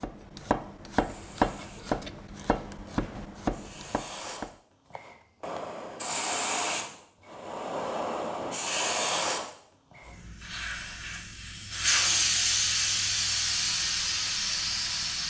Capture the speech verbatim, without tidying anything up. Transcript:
(no speech)